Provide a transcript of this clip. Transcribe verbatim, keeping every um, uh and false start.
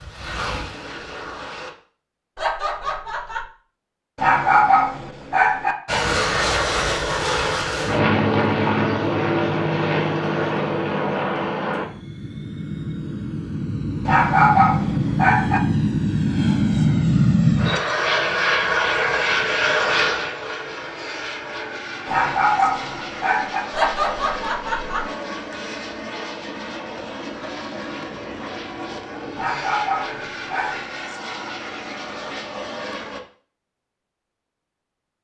(no speech)